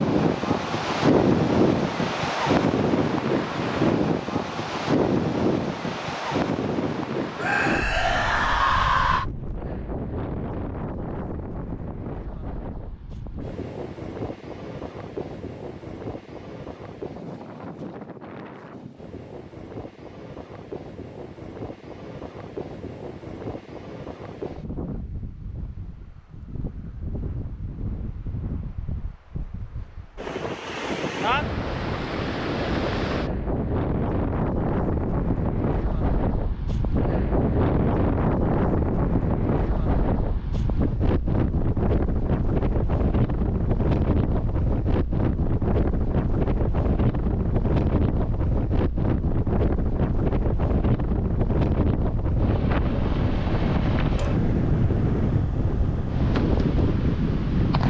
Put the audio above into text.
Not